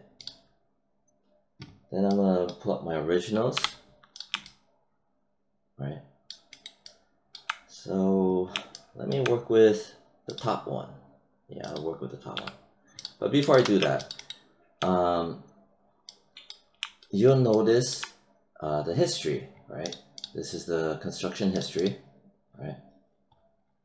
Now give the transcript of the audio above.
Then I'm going to pull up my originals, right? So let me work with the top one. Yeah, I'll work with the top one. But before I do that, you'll notice the history, right? This is the construction history, right?